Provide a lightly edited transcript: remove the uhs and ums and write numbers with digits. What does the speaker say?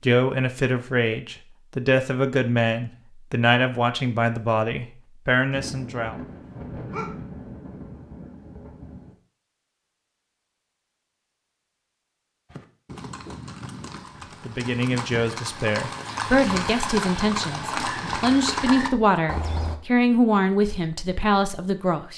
Joe in a fit of rage. The death of a good man. The night of watching by the body. Barrenness and drought. The beginning of Joe's despair. Bird had guessed his intentions and plunged beneath the water, carrying Huarn with him to the palace of the Groch.